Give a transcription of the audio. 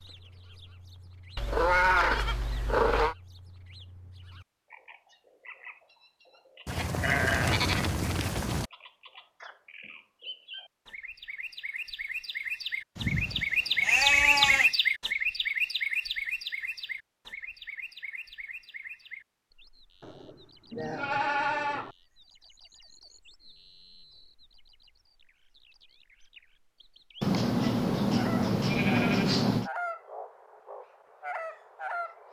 (no speech)